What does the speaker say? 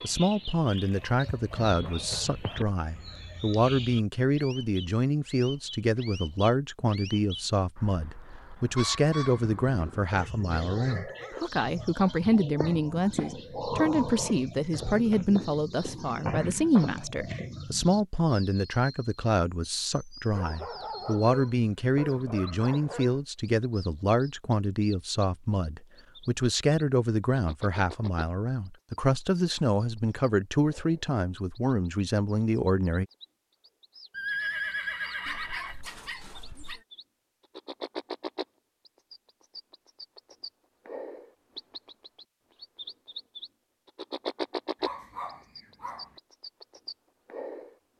A small pond in the track of the cloud was sucked dry, the water being carried over the adjoining fields together with a large quantity of soft mud, which was scattered over the ground for half a mile around. Hawkeye, who comprehended their meaning glances, turned and perceived that his party had been followed thus far by the singing master. A small pond in the track of the cloud was sucked dry, the water being carried over the adjoining fields together with a large quantity of soft mud, which was scattered over the ground for half a mile around. The crust of the snow has been covered 2 or 3 times with worms resembling the ordinary.